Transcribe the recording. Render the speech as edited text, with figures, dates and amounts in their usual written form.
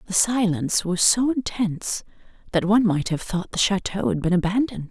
The silence was so intense that one might have thought the chateau had been abandoned.